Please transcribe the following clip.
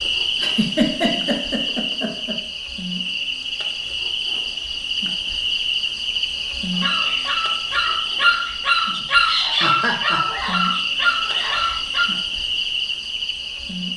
(no speech)